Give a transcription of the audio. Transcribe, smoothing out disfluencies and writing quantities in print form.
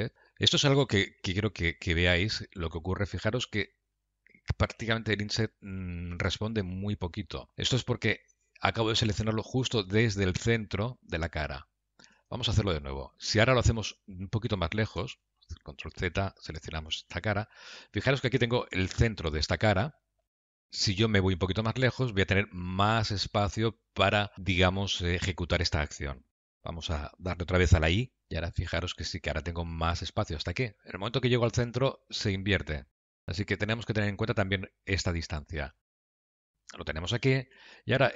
Esto es algo que quiero que veáis lo que ocurre. Fijaros que prácticamente el inset responde muy poquito. Esto es porque acabo de seleccionarlo justo desde el centro de la cara. Vamos a hacerlo de nuevo. Si ahora lo hacemos un poquito más lejos, control Z, seleccionamos esta cara. Fijaros que aquí tengo el centro de esta cara. Si yo me voy un poquito más lejos, voy a tener más espacio para, digamos, ejecutar esta acción. Vamos a darle otra vez a la I y ahora fijaros que sí, que ahora tengo más espacio. ¿Hasta aquí? En el momento que llego al centro se invierte. Así que tenemos que tener en cuenta también esta distancia. Lo tenemos aquí y ahora